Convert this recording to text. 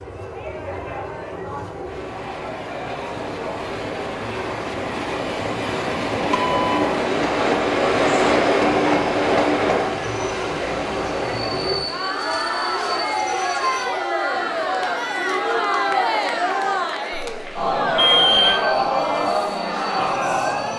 (no speech)